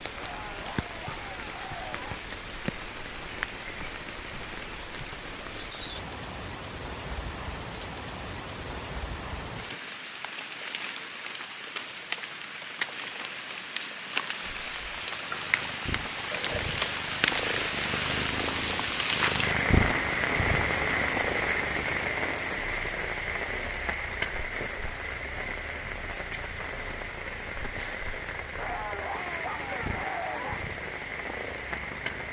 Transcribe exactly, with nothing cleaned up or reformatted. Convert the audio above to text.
(no speech)